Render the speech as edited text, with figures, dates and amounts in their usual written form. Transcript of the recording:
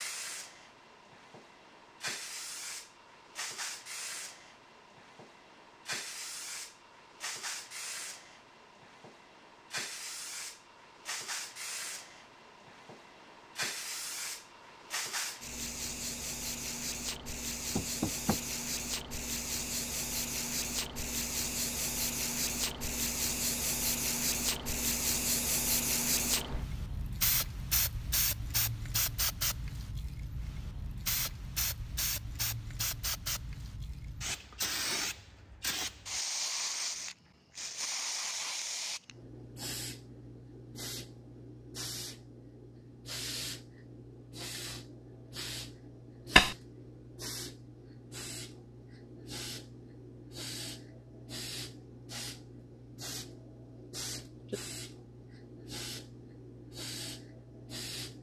(no speech)